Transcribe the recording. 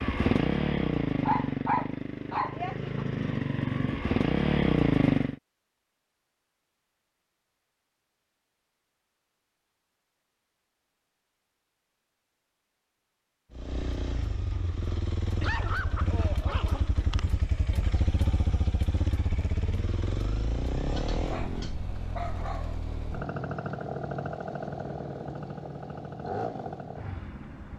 (no speech)